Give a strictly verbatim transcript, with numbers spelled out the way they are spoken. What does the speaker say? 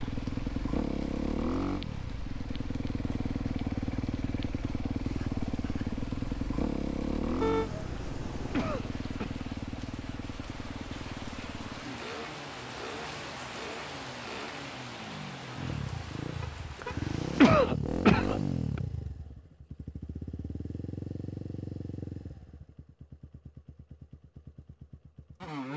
(no speech)